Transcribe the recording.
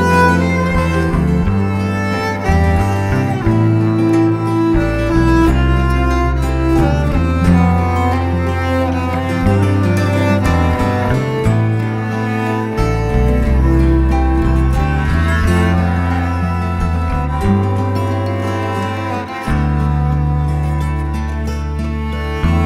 (no speech)